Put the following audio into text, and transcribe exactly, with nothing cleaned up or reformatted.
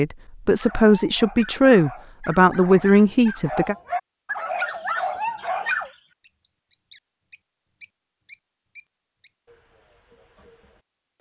but suppose it should be true about the withering heat of the gas.